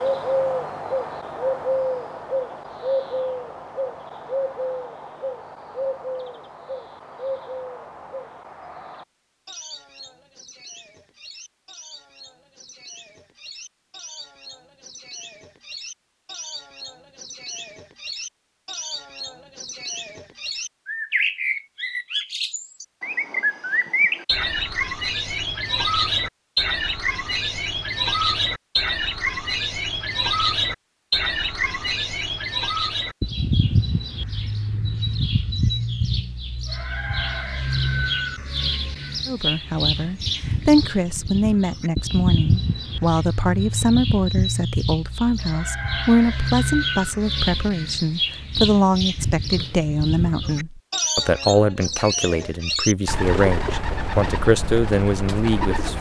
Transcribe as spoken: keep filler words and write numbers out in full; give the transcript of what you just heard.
However, than Chris when they met next morning, while the party of summer boarders at the old farmhouse were in a pleasant bustle of preparation for the long-expected day on the mountain. But that all had been calculated and previously arranged. Monte Cristo then was in league with his